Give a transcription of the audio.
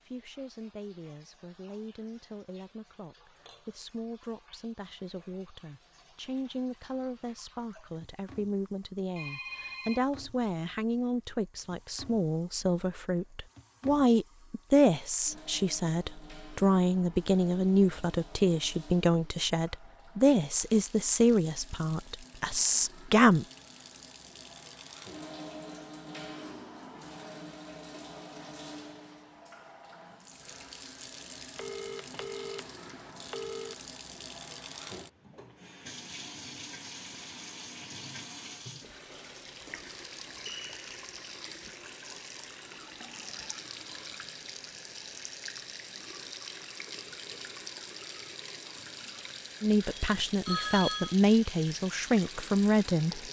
Fuchsias and dahlias were laden till 11 o'clock with small drops and dashes of water, changing the colour of their sparkle at every movement of the air, and elsewhere hanging on twigs like small silver fruit. "Why, this," she said, drying the beginning of a new flood of tears she had been going to shed, "this is the serious part. A scamp!" But passionately felt that Maid Hazel shrink from Reddin.